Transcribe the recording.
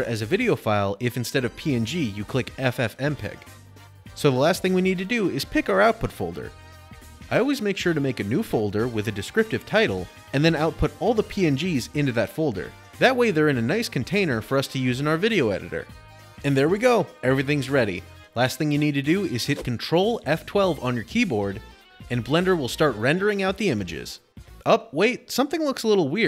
as a video file if instead of PNG you click FFmpeg. So the last thing we need to do is pick our output folder. I always make sure to make a new folder with a descriptive title and then output all the PNGs into that folder. That way they're in a nice container for us to use in our video editor. And there we go, everything's ready. Last thing you need to do is hit Ctrl F12 on your keyboard and Blender will start rendering out the images. Oh, wait, something looks a little weird.